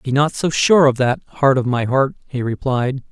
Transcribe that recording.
"Be not so sure of that, heart of my heart," he replied.